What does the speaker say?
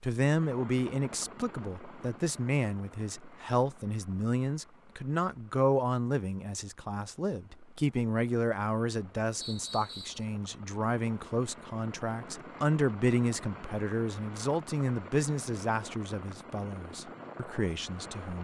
To them, it will be inexplicable that this man with his health and his millions could not go on living as his class lived, keeping regular hours at desk and stock exchange, driving close contracts, underbidding his competitors, and exulting in the business disasters of his fellows, or creations to whom